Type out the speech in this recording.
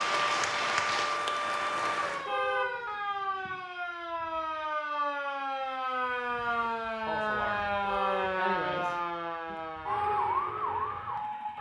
(no speech)